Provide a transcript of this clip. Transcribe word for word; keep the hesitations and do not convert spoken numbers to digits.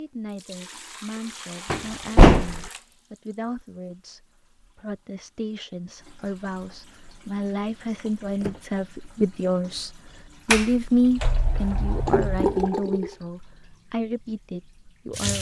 Neither man said nor answered, but without words, protestations, or vows, my life has entwined itself with yours. You leave me, and you are right in doing so. I repeat it, you are